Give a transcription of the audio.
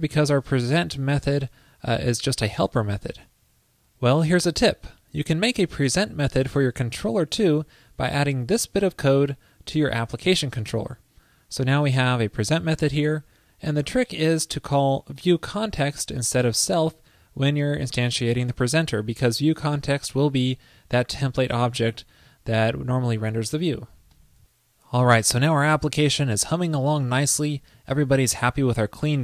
because our present method is just a helper method? Well, here's a tip. You can make a present method for your controller too by adding this bit of code to your application controller. So now we have a present method here, and the trick is to call viewContext instead of self when you're instantiating the presenter, because viewContext will be that template object that normally renders the view. Alright, so now our application is humming along nicely. Everybody's happy with our clean